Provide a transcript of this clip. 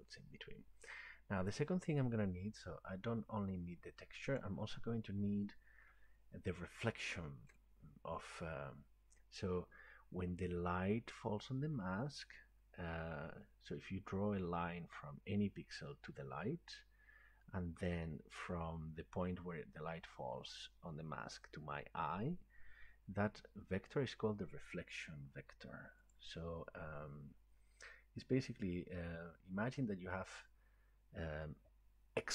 in between. Now the second thing I'm going to need, so I don't only need the texture, I'm also going to need the reflection of, so when the light falls on the mask, so if you draw a line from any pixel to the light, and then from the point where the light falls on the mask to my eye, that vector is called the reflection vector. So it's basically, imagine that you have